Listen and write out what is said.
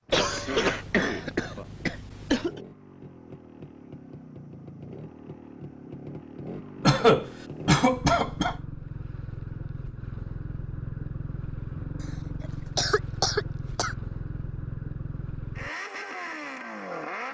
(no speech)